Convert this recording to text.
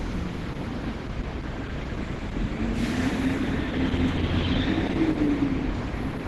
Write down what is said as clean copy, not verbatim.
(no speech)